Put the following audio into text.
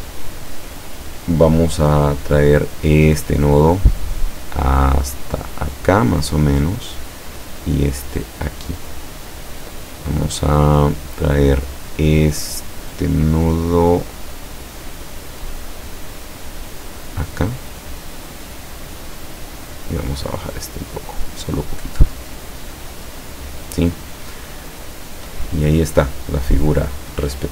Vamos a traer este nodo hasta acá más o menos, y este aquí. Vamos a traer este nodo acá y vamos a bajar este un poco, solo un poquito, ¿sí? Y ahí está la figura respectiva.